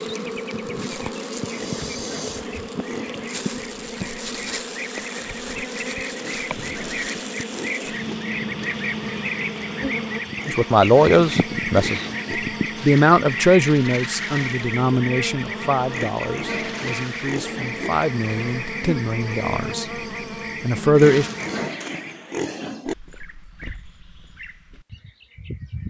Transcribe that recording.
With my lawyer's message. The amount of Treasury notes under the denomination of $5 was increased from $5 million to $10 million, and a further issue.